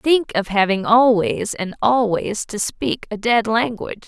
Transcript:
Think of having always and always to speak a dead language.